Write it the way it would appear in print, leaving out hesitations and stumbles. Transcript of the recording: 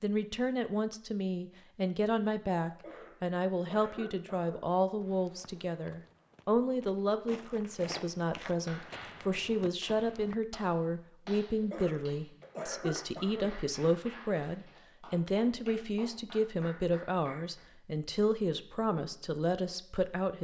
Then return at once to me and get on my back, and I will help you to drive all the wolves together." Only the lovely Princess was not present, for she was shut up in her tower, weeping bitterly. Is to eat up his loaf of bread, and then to refuse to give him a bit of ours, until he has promised to let us put out